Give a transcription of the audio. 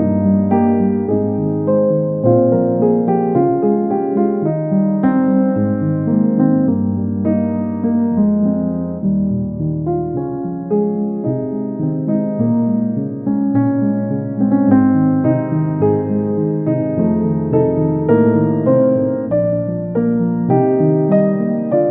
(no speech)